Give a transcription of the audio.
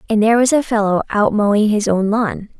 and there was a fellow out mowing his own lawn.